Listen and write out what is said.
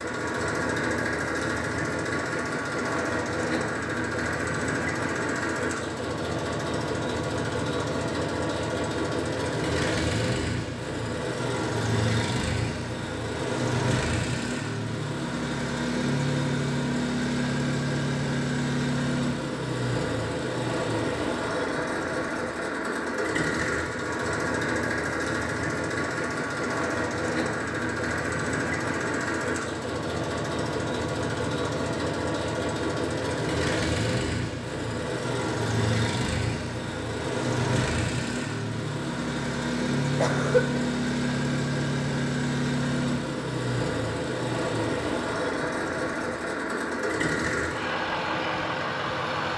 (no speech)